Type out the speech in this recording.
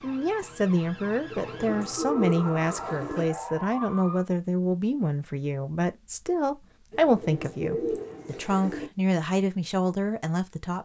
"Yes," said the emperor, "but there are so many who ask for a place that I don't know whether there will be one for you. But still I will think of you." The trunk near the height of my shoulder, and left the top